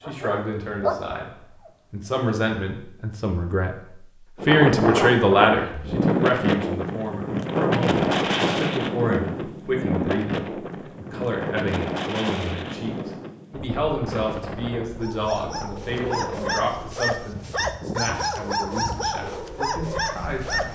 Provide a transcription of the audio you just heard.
She shrugged and turned aside, in some resentment and some regret. Fearing to betray the latter, she took refuge in the former. For a moment she stood before him, quick in breathing, the color ebbing and glowing in her cheeks. He beheld himself to be as the dog from the fable that can drop the substance, snatched at its elusive shadow. What could surprise her?